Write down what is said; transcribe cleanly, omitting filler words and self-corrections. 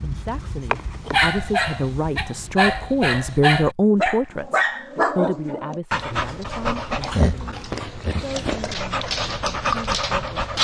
In Saxony, the abbesses had the right to strike coins bearing their own portraits, notably the abbesses of Landesheim and